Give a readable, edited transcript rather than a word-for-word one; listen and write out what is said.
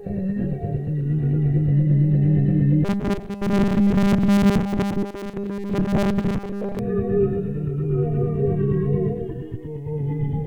(no speech)